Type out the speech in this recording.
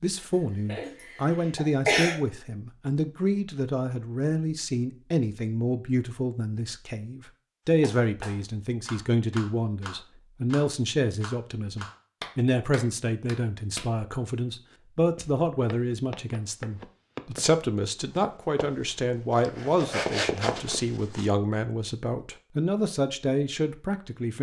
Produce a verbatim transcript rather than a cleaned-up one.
This forenoon I went to the iceberg with him and agreed that I had rarely seen anything more beautiful than this cave. Day is very pleased and thinks he's going to do wonders, and Nelson shares his optimism. In their present state they don't inspire confidence, but the hot weather is much against them. But Septimus did not quite understand why it was that they should have to see what the young man was about. Another such day should practically